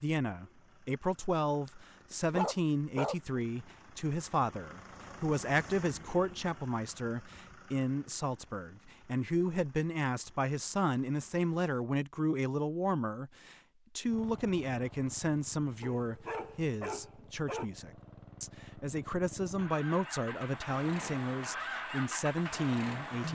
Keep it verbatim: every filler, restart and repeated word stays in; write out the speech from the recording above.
Vienna, April twelfth, seventeen eighty-three, to his father, who was active as court chapelmeister in Salzburg, and who had been asked by his son in the same letter when it grew a little warmer to look in the attic and send some of your, his, church music, as a criticism by Mozart of Italian singers in seventeen eighty.